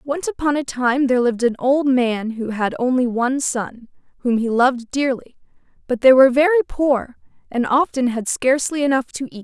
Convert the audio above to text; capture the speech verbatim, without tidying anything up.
Once upon a time there lived an old man who had only one son, whom he loved dearly, but they were very poor and often had scarcely enough to eat.